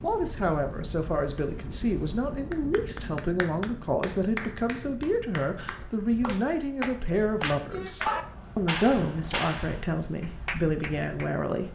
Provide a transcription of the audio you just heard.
Wallace, however, so far as Billy could see, was not in the least helping along the cause that had become so dear to her, the reuniting of a pair of lovers. "Long ago, Mr. Arkwright tells me," Billy began, warily.